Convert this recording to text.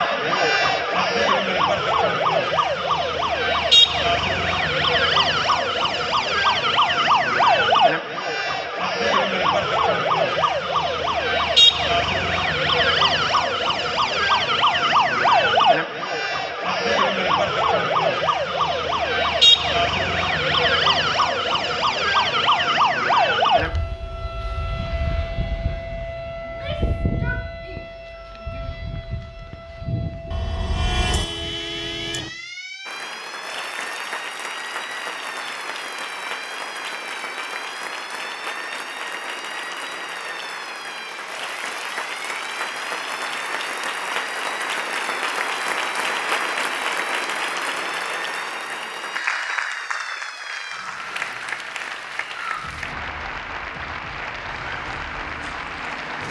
(no speech)